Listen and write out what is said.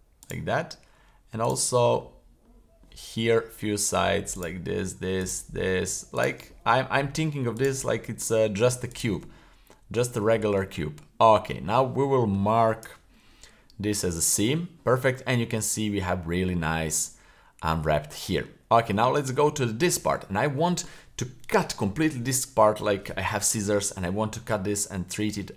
like that. And also here, few sides like this, like I'm thinking of this like it's just a cube, just a regular cube. Okay, now we will mark this as a seam. Perfect. And you can see we have really nice unwrapped here. Okay, now let's go to this part, and I want to cut completely this part, like I have scissors and I want to cut this and treat it